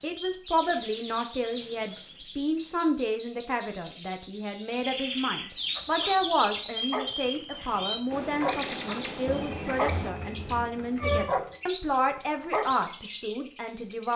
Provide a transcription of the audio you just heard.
It was probably not till he had been some days in the capital that he had made up his mind. But there was in the state a power more than sufficient filled with protector and parliament together, employed every art to soothe and to devour